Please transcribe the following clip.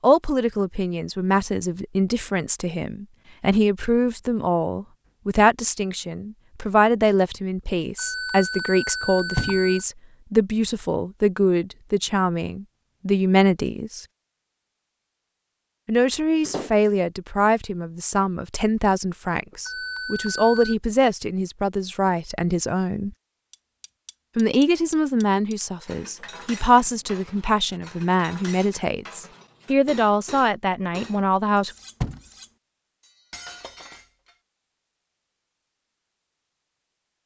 All political opinions were matters of indifference to him, and he approved them all, without distinction, provided they left him in peace, as the Greeks called the Furies the beautiful, the good, the charming, the Eumenides. A notary's failure deprived him of the sum of 10,000 francs, which was all that he possessed in his brother's right and his own. From the egotism of the man who suffers, he passes to the compassion of the man who meditates. Here the doll saw it that night when all the house...